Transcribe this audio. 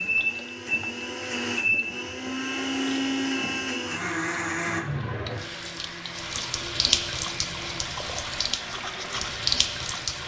(no speech)